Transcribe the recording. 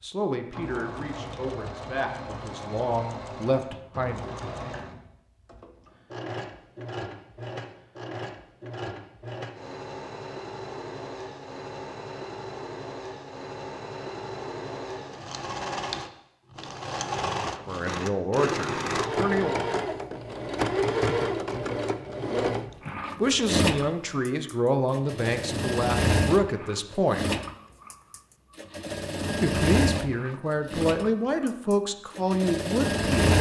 Slowly, Peter reached over his back with his long left hind leg. We're in the old orchard. Bushes and young trees grow along the banks of the Laughing Brook at this point. "If you please," Peter inquired politely, "why do folks call you Wood Peter?"